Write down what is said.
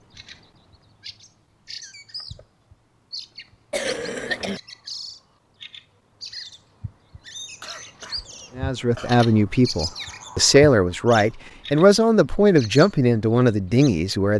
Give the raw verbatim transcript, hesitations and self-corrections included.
Nazareth Avenue people. The sailor was right and was on the point of jumping into one of the dinghies where